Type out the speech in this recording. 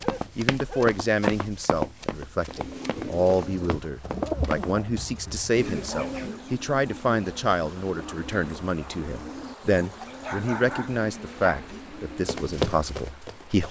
Even before examining himself and reflecting, all bewildered, like one who seeks to save himself, he tried to find the child in order to return his money to him. Then, when he recognized the fact that this was impossible, he